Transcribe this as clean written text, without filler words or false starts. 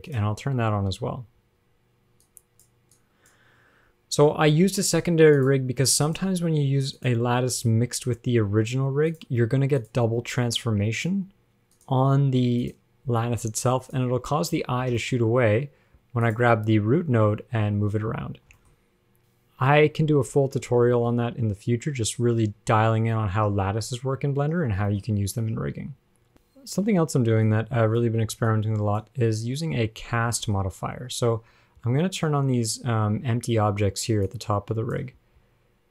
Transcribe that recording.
and I'll turn that on as well. So I used a secondary rig because sometimes when you use a lattice mixed with the original rig, you're going to get double transformation on the lattice itself, and it'll cause the eye to shoot away when I grab the root node and move it around. I can do a full tutorial on that in the future, just really dialing in on how lattices work in Blender and how you can use them in rigging. Something else I'm doing that I've really been experimenting with a lot is using a cast modifier. So I'm going to turn on these empty objects here at the top of the rig.